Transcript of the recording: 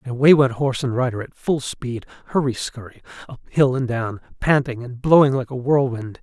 And away went horse and rider at full speed, hurry-scurry, up hill and down, panting and blowing like a whirlwind.